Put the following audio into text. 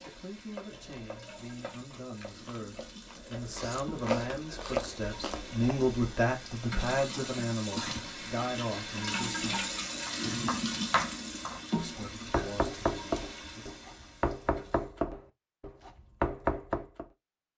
The clinking of a chain being undone was heard, and the sound of a man's footsteps, mingled with that of the pads of an animal, died off in the distance.